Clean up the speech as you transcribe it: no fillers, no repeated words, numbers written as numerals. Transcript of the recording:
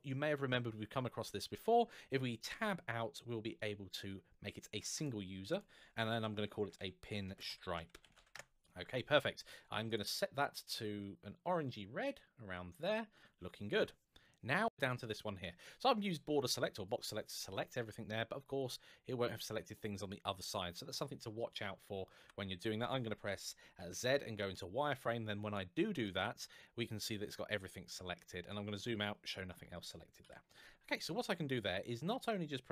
you may have remembered we've come across this before. If we tab out, we'll be able to make it a single user, and then I'm going to call it a pinstripe. Okay, perfect. I'm going to set that to an orangey red around there, looking good. Now down to this one here. So I've used border select or box select to select everything there, but of course it won't have selected things on the other side. So that's something to watch out for when you're doing that. I'm going to press Z and go into wireframe. Then when I do that, we can see that it's got everything selected, and I'm going to zoom out, show nothing else selected there. Okay, so what I can do there is not only just